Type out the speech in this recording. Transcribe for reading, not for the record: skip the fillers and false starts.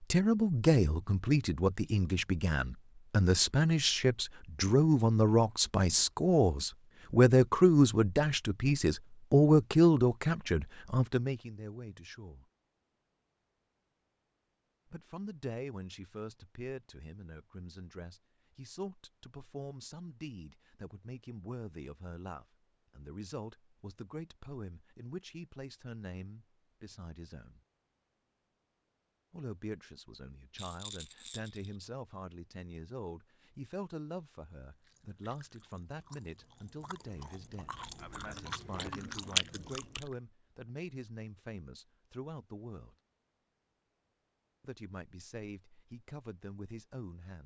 terrible gale completed what the English began, and the Spanish ships drove on the rocks by scores, where their crews were dashed to pieces or were killed or captured after making their way to shore. But from the day when she first appeared to him in her crimson dress, he sought to perform some deed that would make him worthy of her love, and the result was the great poem in which he placed her name beside his own. Although Beatrice was only a child, and Dante himself hardly 10 years old, he felt a love for her that lasted from that minute until the day of his death. That inspired him to write the great poem that made his name famous throughout the world. That he might be saved, he covered them with his own hand.